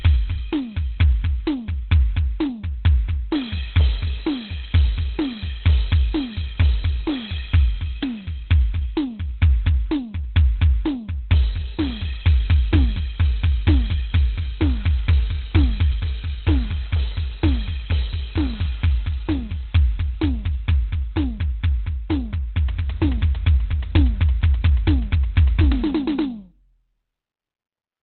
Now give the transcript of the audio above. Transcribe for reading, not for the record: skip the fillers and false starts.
(no speech)